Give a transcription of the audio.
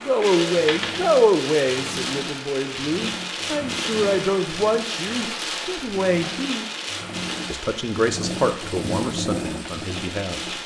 Go away, said Little Boy Blue. I'm sure I don't want you. Get away, please. Touching Grace's heart to a warmer sentiment on his behalf.